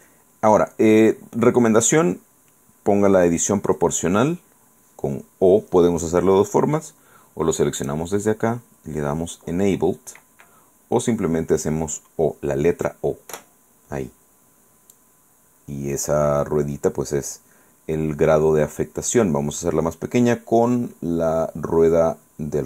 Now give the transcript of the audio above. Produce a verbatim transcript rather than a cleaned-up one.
Ahora, eh, recomendación, ponga la edición proporcional con O. Podemos hacerlo de dos formas. O lo seleccionamos desde acá y le damos Enabled. O simplemente hacemos O, la letra O. Ahí. Y esa ruedita pues es el grado de afectación. Vamos a hacerla más pequeña con la rueda del